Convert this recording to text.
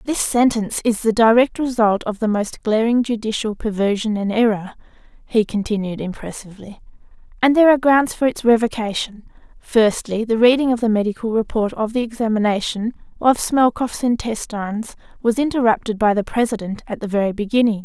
This sentence is the direct result of the most glaring judicial perversion and error, he continued impressively, and there are grounds for its revocation. Firstly, the reading of the medical report of the examination of Smelkoff's intestines was interrupted by the President at the very beginning.